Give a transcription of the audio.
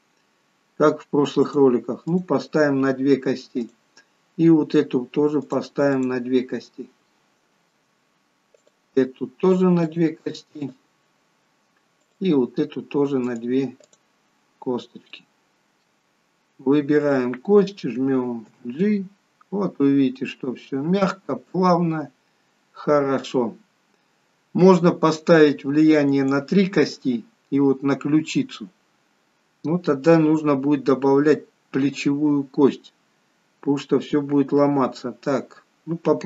как в прошлых роликах. Ну, поставим на 2 кости. И вот эту тоже поставим на 2 кости. Эту тоже на 2 кости. И вот эту тоже на 2 косточки. Выбираем кость, жмем G. Вот вы видите, что все мягко, плавно, хорошо. Можно поставить влияние на 3 кости и вот на ключицу. Ну, тогда нужно будет добавлять плечевую кость, потому что все будет ломаться. Так, ну попробуем.